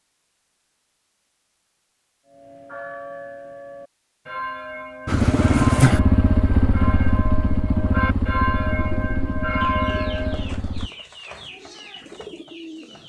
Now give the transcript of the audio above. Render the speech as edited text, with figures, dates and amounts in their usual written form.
(no speech)